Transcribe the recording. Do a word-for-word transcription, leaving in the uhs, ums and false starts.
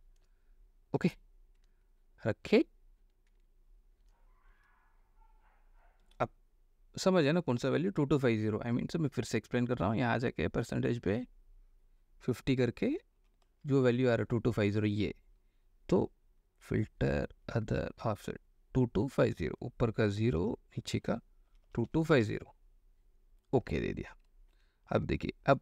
Okay, रखे। अब समझ है ना कौन सा value, to to five zero. I mean से मैं फिर से एक्सप्लेन कर रहा हूँ। यहाँ जाके परसेंटेज पे फिफ्टी करके जो वैल्यू आ रहा है टू टू फाइव ज़ीरो, ये तो filter other offset to to five zero, ऊपर का ज़ीरो नीचे का to to five zero. Okay दे दिया। अब देखिए, अब